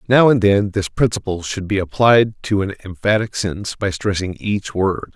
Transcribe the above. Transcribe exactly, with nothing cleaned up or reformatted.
Now and then, this principle should be applied to an emphatic sentence by stressing each word.